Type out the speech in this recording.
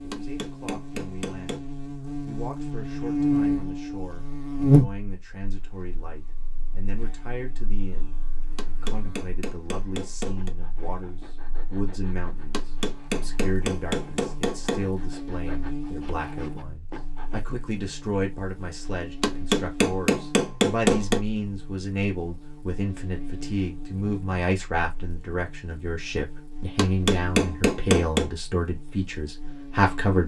It was 8 o'clock when we landed. We walked for a short time on the shore, enjoying the transitory light, and then retired to the inn and contemplated the lovely scene of waters, woods, and mountains, obscured in darkness, yet still displaying their black outlines. I quickly destroyed part of my sledge to construct oars, and by these means was enabled, with infinite fatigue, to move my ice raft in the direction of your ship, hanging down in her pale and distorted features, half covered